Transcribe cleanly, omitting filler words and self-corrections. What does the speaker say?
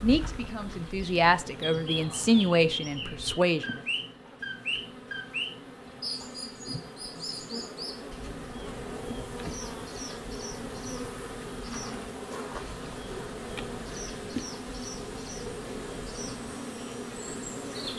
Neeks becomes enthusiastic over the insinuation and persuasion.